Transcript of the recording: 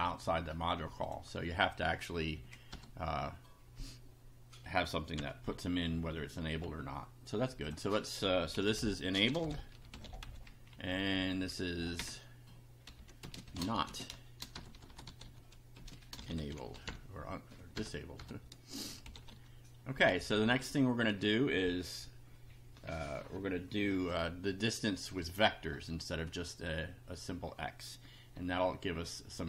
outside the module call. So you have to actually have something that puts them in whether it's enabled or not. So that's good. So let's so this is enabled and this is not enabled or disabled. Okay, so the next thing we're going to do is we're going to do the distance with vectors instead of just a simple x, and that'll give us some